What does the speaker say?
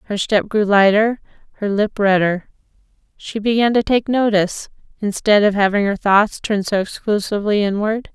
Her step grew lighter, her lip redder. She began to take notice, instead of having her thoughts turn so exclusively inward.